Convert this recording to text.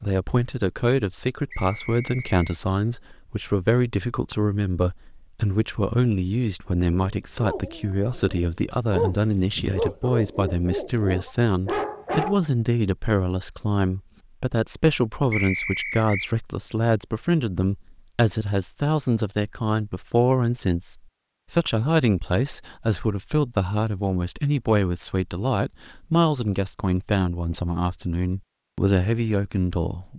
They appointed a code of secret passwords and countersigns which were very difficult to remember, and which were only used when they might excite the curiosity of the other and uninitiated boys by their mysterious sound. It was indeed a perilous climb, but that special providence which guards reckless lads befriended them, as it has thousands of their kind before and since. Such a hiding place as would have filled the heart of almost any boy with sweet delight, Myles and Gascoyne found one summer afternoon, was a heavy oaken door,